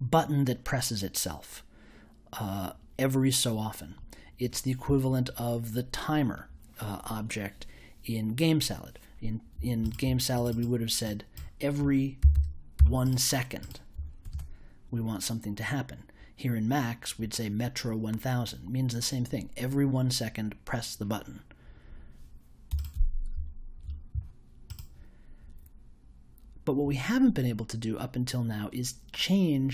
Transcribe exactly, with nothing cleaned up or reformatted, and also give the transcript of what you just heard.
button that presses itself uh, every so often. It's the equivalent of the timer uh, object in GameSalad. In, in GameSalad, we would have said every one second we want something to happen. Here in Max, we'd say Metro one thousand. It means the same thing. Every one second, press the button. But what we haven't been able to do up until now is change